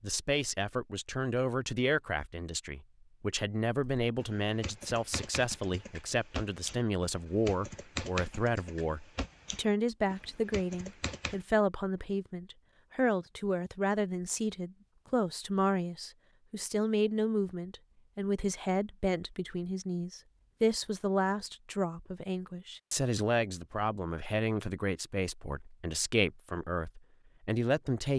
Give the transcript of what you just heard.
The space effort was turned over to the aircraft industry, which had never been able to manage itself successfully except under the stimulus of war or a threat of war. He turned his back to the grating and fell upon the pavement, hurled to earth rather than seated, close to Marius, who still made no movement, and with his head bent between his knees. This was the last drop of anguish. He set his legs the problem of heading for the great spaceport and escape from Earth, and he let them take